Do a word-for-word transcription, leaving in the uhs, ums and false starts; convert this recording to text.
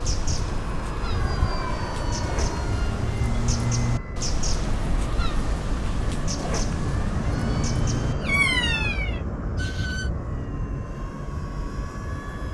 (no speech)